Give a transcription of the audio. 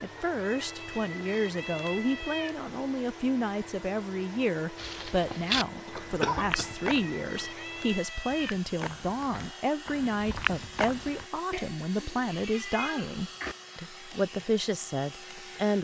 At first, 20 years ago, he played on only a few nights of every year, but now, for the last 3 years, he has played until dawn every night of every autumn when the planet is dying. What the fishes said, and